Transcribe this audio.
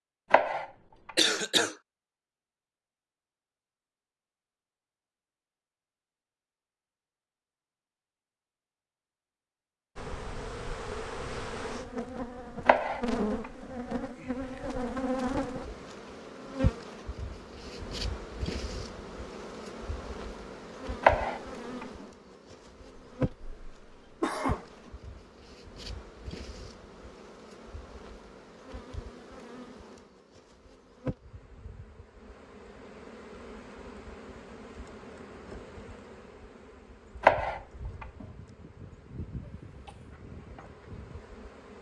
(no speech)